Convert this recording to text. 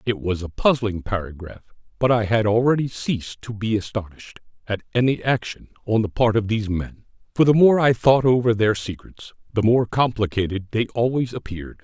It was a puzzling paragraph, but I had already ceased to be astonished at any action on the part of these men. For the more I thought over their secrets, the more complicated they always appeared.